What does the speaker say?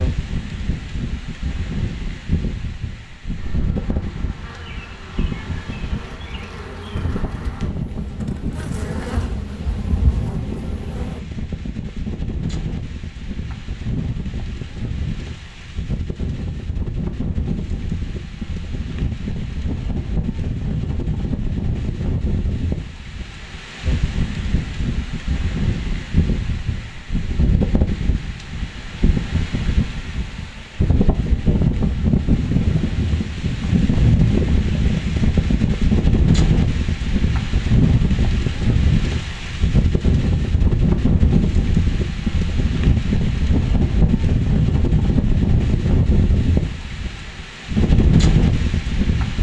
(no speech)